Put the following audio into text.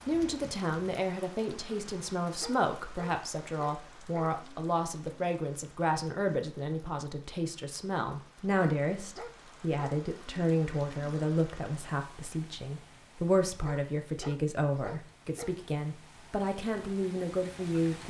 Near to the town, the air had a faint taste and smell of smoke, perhaps, after all, more a loss of the fragrance of grass and herbage than any positive taste or smell. "Now, dearest," he added, turning toward her with a look that was half beseeching, "the worst part of your fatigue is over. You could speak again. But I can't believe in a good-for-you